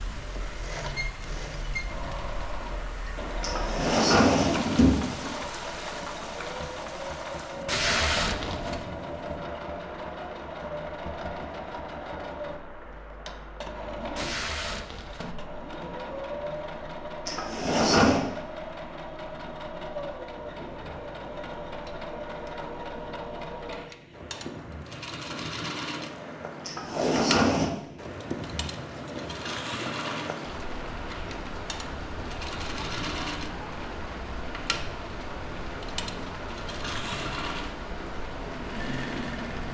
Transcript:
(no speech)